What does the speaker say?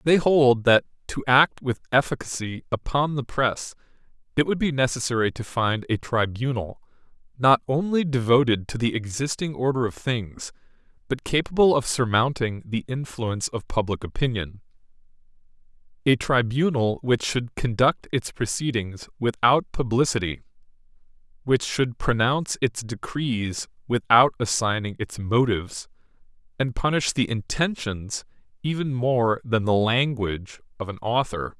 They hold that to act with efficacy upon the press, it would be necessary to find a tribunal, not only devoted to the existing order of things, but capable of surmounting the influence of public opinion. A tribunal which should conduct its proceedings without publicity, which should pronounce its decrees without assigning its motives, and punish the intentions even more than the language of an author.